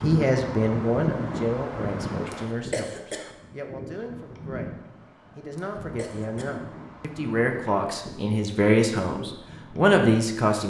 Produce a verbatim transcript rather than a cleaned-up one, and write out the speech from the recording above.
He has been one of General Grant's most generous helpers. Yet while doing great, he does not forget the unknown. fifty rare clocks in his various homes, one of these costing